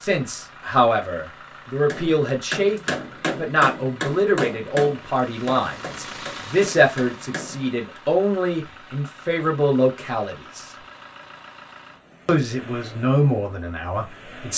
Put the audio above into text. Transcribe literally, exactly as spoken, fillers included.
Since, however, the repeal had shaken but not obliterated old party lines, this effort succeeded only in favorable localities. Suppose it was no more than an hour. It